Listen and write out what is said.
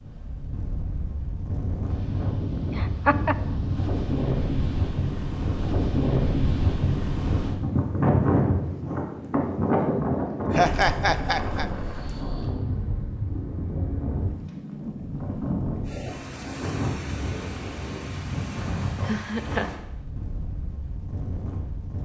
(no speech)